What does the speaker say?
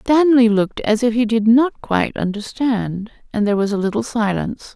Stanley looked as if he did not quite understand, and there was a little silence.